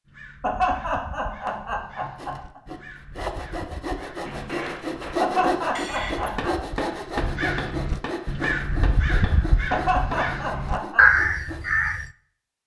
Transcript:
(no speech)